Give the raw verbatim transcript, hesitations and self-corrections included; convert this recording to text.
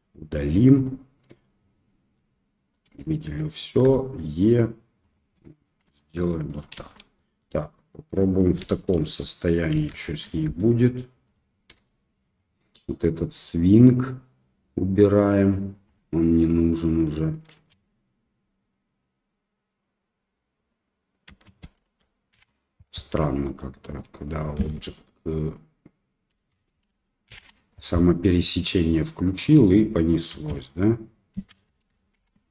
Удалим. Выделю все. Е. Сделаем вот так. Так, попробуем в таком состоянии, что с ней будет. Вот этот свинг убираем. Он не нужен уже. Странно как-то, когда Object самопересечение включил и понеслось, да?